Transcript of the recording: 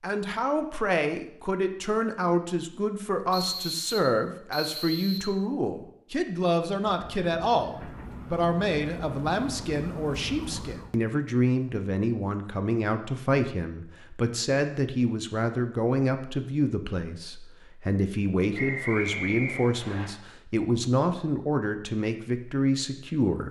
And how, pray, could it turn out as good for us to serve as for you to rule? Kid gloves are not kid at all, but are made of lambskin or sheepskin. He never dreamed of anyone coming out to fight him, but said that he was rather going up to view the place, and if he waited for his reinforcements, it was not in order to make victory secure,